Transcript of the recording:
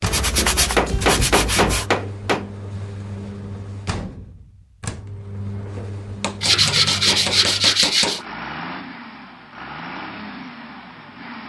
(no speech)